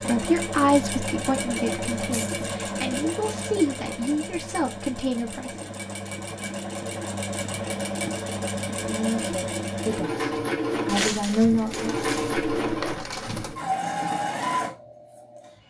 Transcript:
Rub your eyes with the ointment it contains, and you will see that you yourself contain your presence. How did I know not to?